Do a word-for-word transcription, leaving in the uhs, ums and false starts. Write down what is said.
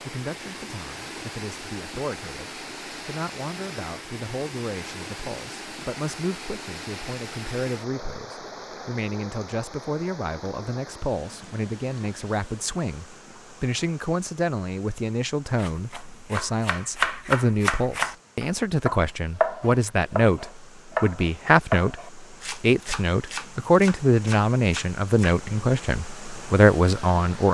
The conductor's baton, if it is to be authoritative, cannot wander about through the whole duration of the pulse, but must move quickly to a point of comparative repose, remaining until just before the arrival of the next pulse, when it again makes a rapid swing, finishing coincidentally with the initial tone, or silence, of the new pulse. The answer to the question, what is that note, would be half note, eighth note, according to the denomination of the note in question, whether it was on or